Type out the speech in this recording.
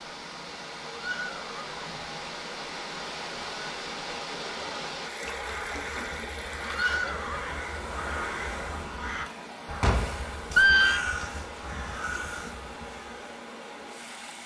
(no speech)